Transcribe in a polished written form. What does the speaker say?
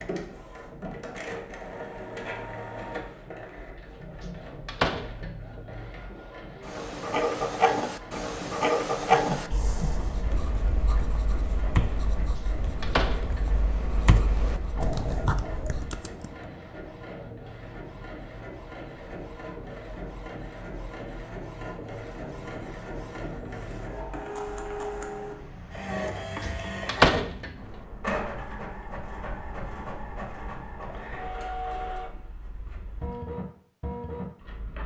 (no speech)